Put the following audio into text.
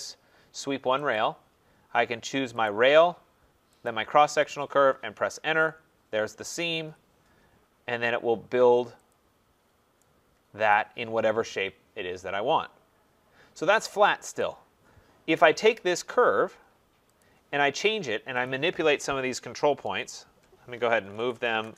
sweep one rail. I can choose my rail, then my cross-sectional curve, and press enter. There's the seam, and then it will build that in whatever shape it is that I want. So that's flat still. If I take this curve and I change it and I manipulate some of these control points, let me go ahead and move them